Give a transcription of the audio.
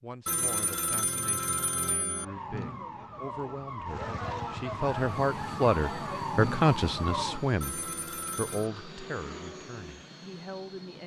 Once more, the fascination of the man grew big, overwhelmed her. She felt her heart flutter, her consciousness swim, her old terror returning. He held in the